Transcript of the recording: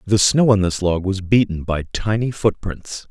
The snow on this log was beaten by tiny footprints.